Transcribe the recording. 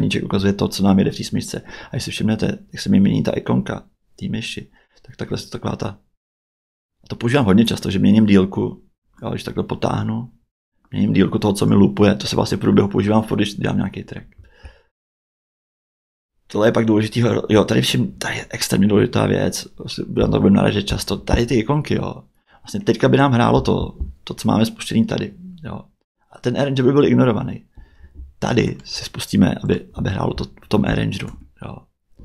Koníček ukazuje to, co nám jede v té smyčce. A jestli všimnete, jak se mi mění ta ikonka té myši, tak takhle se taková ta... A to používám hodně často, že měním dílku, když takhle potáhnu, měním dílku toho, co mi loopuje. To se vlastně v průběhu používám, když dělám nějaký track. Tohle je pak důležitý, jo, tady je extrémně důležitá věc, budeme narážet často, tady ty ikonky, jo. Vlastně teďka by nám hrálo to, co máme spuštěný tady, jo. A ten arranger by byl ignorovaný. Tady si spustíme, aby hrálo to v tom arrangeru, jo.